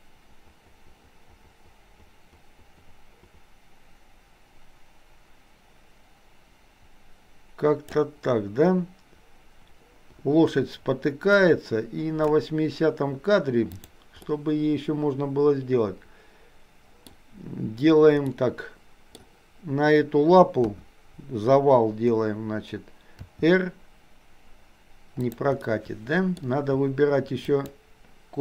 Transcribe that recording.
Как-то так, да? Лошадь спотыкается, и на 80-м кадре, чтобы ей еще можно было сделать, делаем так. На эту лапу завал делаем, значит, R. Не прокатит, да? Надо выбирать еще